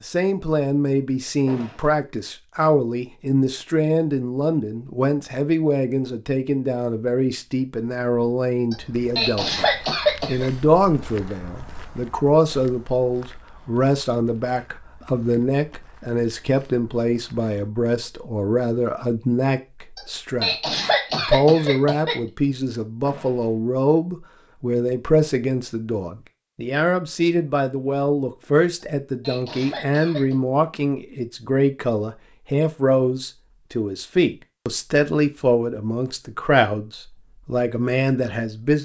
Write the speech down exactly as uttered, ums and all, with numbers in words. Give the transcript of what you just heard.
The same plan may be seen practised hourly in the Strand in London, whence heavy waggons are taken down a very steep and narrow lane to the Adelphi. In a dog travail, the cross of the poles rests on the back of the neck and is kept in place by a breast, or rather a neck strap. The poles are wrapped with pieces of buffalo robe, where they press against the dog. The Arabs seated by the well look first at the donkey, and, remarking its grey colour, half rose to his feet, goes steadily forward amongst the crowds, like a man that has business